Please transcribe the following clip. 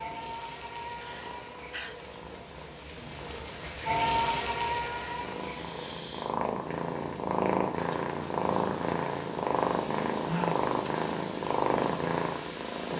(no speech)